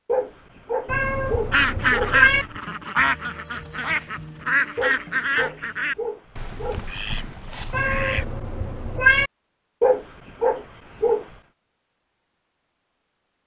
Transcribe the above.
(no speech)